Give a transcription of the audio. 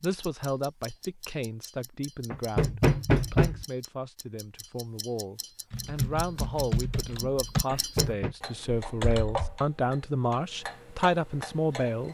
This was held up by thick canes stuck deep in the ground, with planks made fast to them to form the walls, and round the hole we put a row of cask staves to serve for rails. Down to the marsh, tied up in small bales,